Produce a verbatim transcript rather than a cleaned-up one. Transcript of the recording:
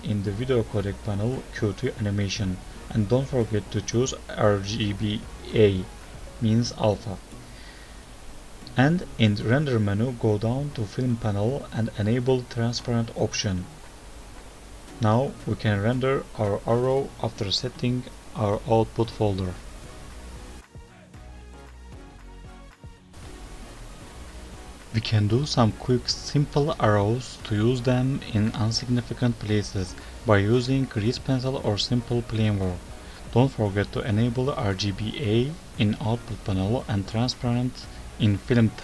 in the video codec panel, go to animation and don't forget to choose R G B A, means alpha. And in the render menu, go down to film panel and enable transparent option. Now we can render our arrow after setting our output folder. We can do some quick simple arrows to use them in insignificant places by using grease pencil or simple plane work. Don't forget to enable R G B A in output panel and transparent in film